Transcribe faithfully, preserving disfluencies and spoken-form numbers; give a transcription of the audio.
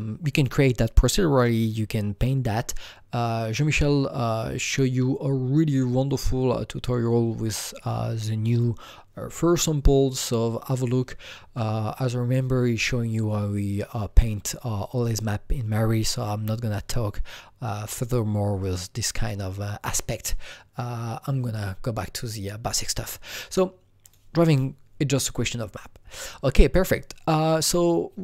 You can create that procedurally, you can paint that. Uh, Jean-Michel uh, show you a really wonderful uh, tutorial with uh, the new uh, first samples, so have a look. Uh, as I remember, he's showing you how we uh, paint uh, all his map in Mari, so I'm not gonna talk uh, furthermore with this kind of uh, aspect. Uh, I'm gonna go back to the uh, basic stuff. So driving, it's just a question of map. Okay, perfect. Uh, so